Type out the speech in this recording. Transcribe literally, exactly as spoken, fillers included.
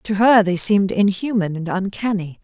To her they seemed inhuman and uncanny,